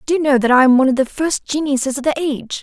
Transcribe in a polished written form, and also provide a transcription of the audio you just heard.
Do you know that I am one of the first geniuses of the age?